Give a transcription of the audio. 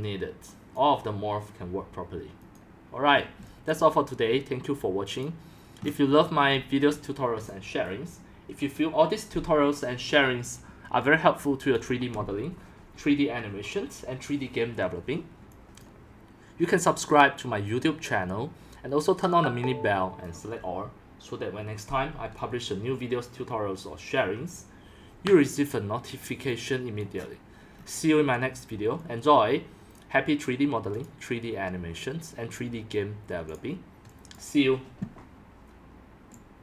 needed. All of the morph can work properly. Alright, that's all for today. Thank you for watching. If you love my videos, tutorials, and sharings, if you feel all these tutorials and sharings are very helpful to your 3D modeling, 3D animations, and 3D game developing, you can subscribe to my YouTube channel and also turn on the mini bell and select all, so that when next time I publish a new videos, tutorials, or sharings, you receive a notification immediately. See you in my next video. Enjoy! Happy 3D modeling, 3D animations, and 3D game developing. See you!